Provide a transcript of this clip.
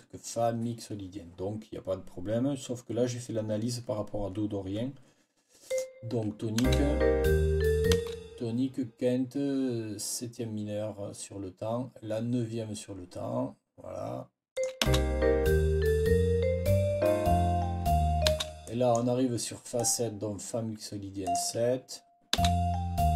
que Fa, Mi, solidien. Donc il n'y a pas de problème, sauf que là j'ai fait l'analyse par rapport à Do, Dorien. Donc tonique, quinte, 7e mineur sur le temps, la 9e sur le temps, voilà. Et là on arrive sur Fa7, donc Fa, Mi, solidien 7.